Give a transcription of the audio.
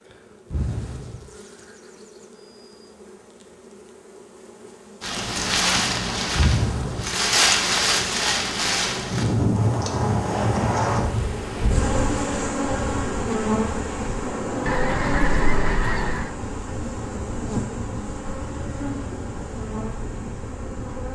(no speech)